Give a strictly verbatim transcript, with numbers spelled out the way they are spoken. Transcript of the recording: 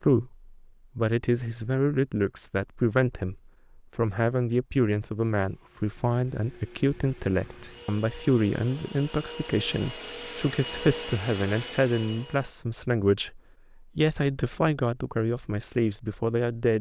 True, but it is his very good looks that prevent him from having the appearance of a man of refined and acute intellect, and by fury and intoxication shook his fist to heaven and said in blasphemous language, "Yes, I defy God to carry off my slaves before they are dead."